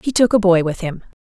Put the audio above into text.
He took a boy with him.